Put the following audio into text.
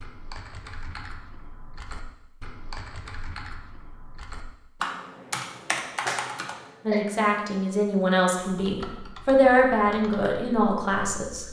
But exacting as anyone else can be, for there are bad and good in all classes.